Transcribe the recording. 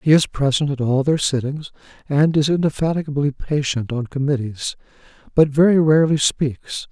He is present at all their sittings, and is indefatigably patient on committees, but very rarely speaks,